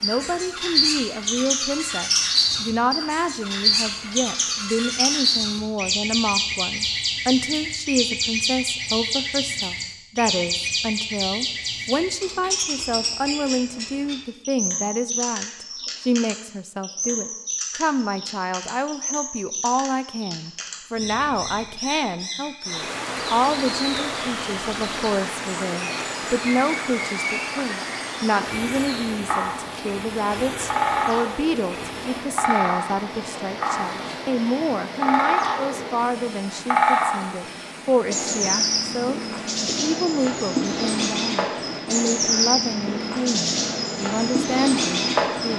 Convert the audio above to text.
Nobody can be a real princess. Do not imagine you have yet been anything more than a mock one, until she is a princess over herself. That is, until, when she finds herself unwilling to do the thing that is right, she makes herself do it. Come, my child, I will help you all I can, for now I can help you. All the gentle creatures of the forest were there, but no creatures that could, not even a weasel to kill the rabbits, or a beetle to keep the snails out of their striped shells. A Moor who might goes farther than she could send it, for if she asked so, the evil Moogle would bend down and leave her loving and clean. You understand me?